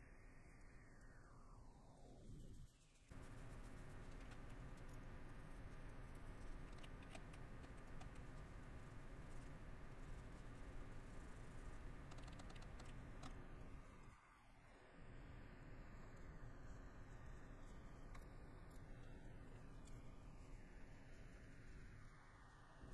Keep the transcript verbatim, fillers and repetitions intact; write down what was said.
(no speech)